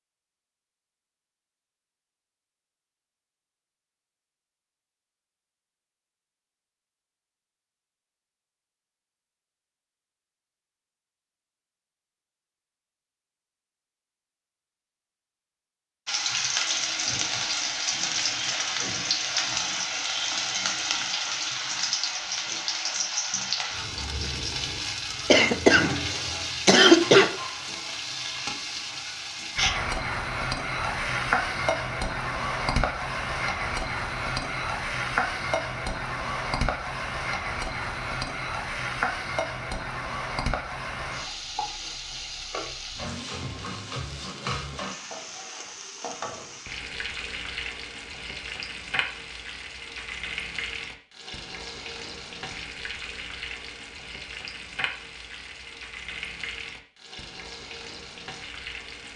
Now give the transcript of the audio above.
(no speech)